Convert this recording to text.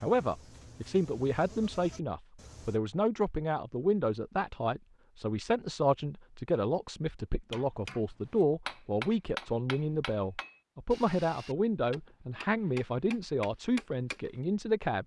However, it seemed that we had them safe enough, for there was no dropping out of the windows at that height, so we sent the sergeant to get a locksmith to pick the lock or force the door, while we kept on ringing the bell. I put my head out of the window, and hang me if I didn't see our two friends getting into the cab